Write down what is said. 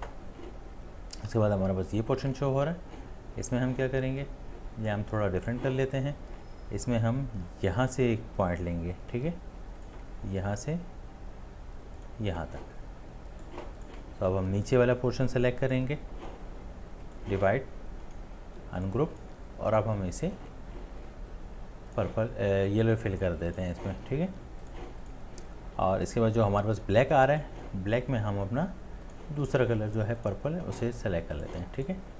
उसके बाद हमारे पास ये पोर्शन शो हो रहा है। इसमें हम क्या करेंगे, ये हम थोड़ा डिफरेंट कर लेते हैं। इसमें हम यहाँ से एक पॉइंट लेंगे, ठीक है, यहाँ से यहाँ तक। तो अब हम नीचे वाला पोर्शन सेलेक्ट करेंगे, डिवाइड, अनग्रुप, और अब हम इसे पर्पल येलो फिल कर देते हैं इसमें, ठीक है। और इसके बाद जो हमारे पास ब्लैक आ रहा है, ब्लैक में हम अपना दूसरा कलर जो है पर्पल है उसे सेलेक्ट कर लेते हैं, ठीक है।